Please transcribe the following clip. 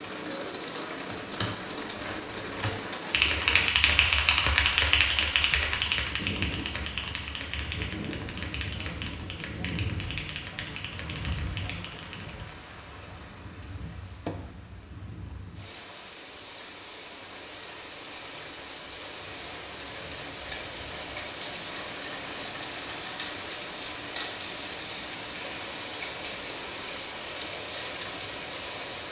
(no speech)